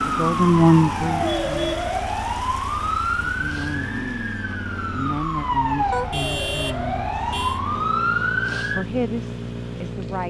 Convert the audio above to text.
golden one, please. And then their arms are around us. For his is the right